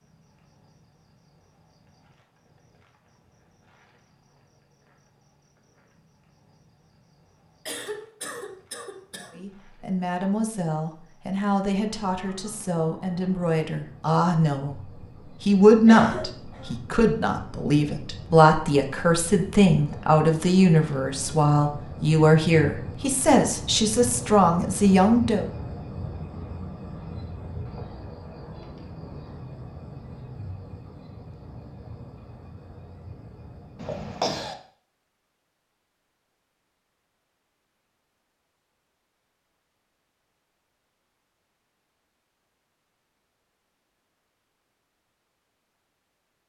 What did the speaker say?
And Mademoiselle, and how they had taught her to sew and embroider. Ah, no, he would not. He could not believe it. Blot the accursed thing out of the universe while you are here. He says she's as strong as a young doe.